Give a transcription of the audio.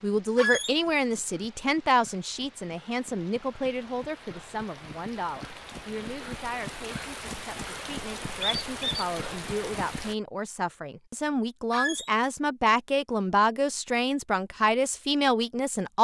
We will deliver anywhere in the city 10,000 sheets and a handsome nickel-plated holder for the sum of $1. We remove entire cases except for treatment. Directions are followed and do it without pain or suffering. Some weak lungs, asthma, backache, lumbago, strains, bronchitis, female weakness, and all